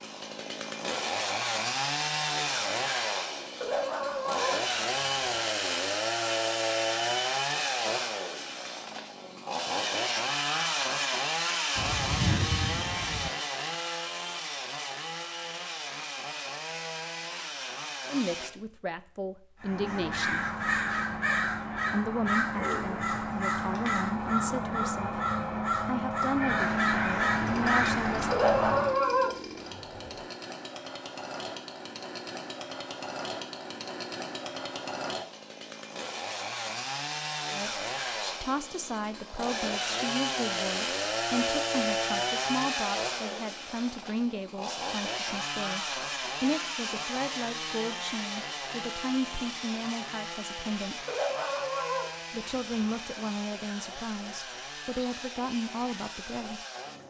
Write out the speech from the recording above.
and mixed with wrathful indignation. And the woman after that looked all around, and said to herself, I have done everything for her, and now shall rest my life. She tossed aside the pearl beads she usually wore, and took from her trunk the small box that had come to Green Gables on Christmas Day. In it was a thread-like gold chain, with a tiny pink enamel heart as a pendant. The children looked at one another in surprise, for they had forgotten all about the bread.